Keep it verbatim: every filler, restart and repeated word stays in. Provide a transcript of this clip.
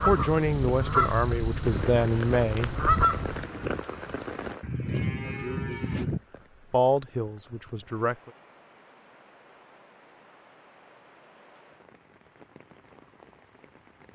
Before joining the Western Army, which was then in May, Andrew visited Bald Hills, which was directly